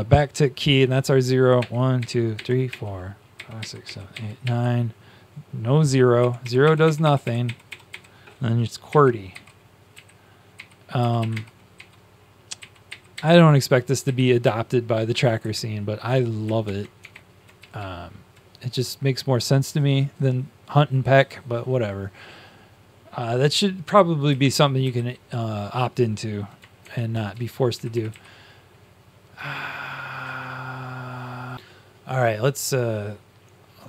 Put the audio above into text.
back tick key, and that's our 0. 1, 2, 3, 4, 5, 6, 7, 8, 9. No 0. 0 does nothing. And then it's QWERTY. I don't expect this to be adopted by the tracker scene, but I love it. It just makes more sense to me than hunt and peck, but whatever. That should probably be something you can opt into and not be forced to do. All right, let's